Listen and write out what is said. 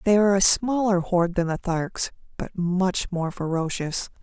They are a smaller horde than the Tharks, but much more ferocious.